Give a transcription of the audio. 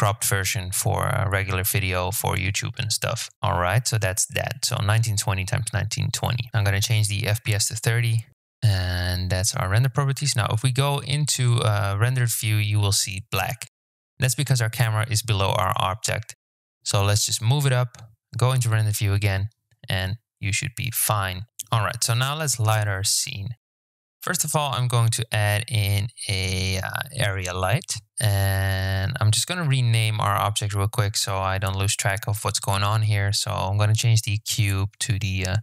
cropped version for regular video for YouTube and stuff. All right, so that's that. So 1920 times 1920. I'm going to change the FPS to 30. And that's our render properties. Now, if we go into rendered view, you will see black. That's because our camera is below our object. So let's just move it up, go into rendered view again, and you should be fine. All right, so now let's light our scene. First of all, I'm going to add in a area light, and I'm just going to rename our object real quick so I don't lose track of what's going on here. So I'm going to change the cube to the